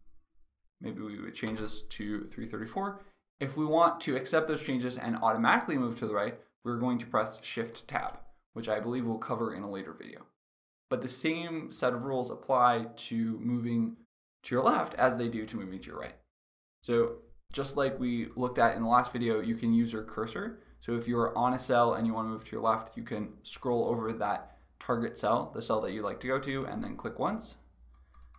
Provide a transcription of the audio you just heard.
maybe we would change this to 334. If we want to accept those changes and automatically move to the right, we're going to press Shift Tab, which I believe we'll cover in a later video. But the same set of rules apply to moving to your left as they do to moving to your right. So just like we looked at in the last video, you can use your cursor. So if you're on a cell and you want to move to your left, you can scroll over that target cell, the cell that you'd like to go to, and then click once.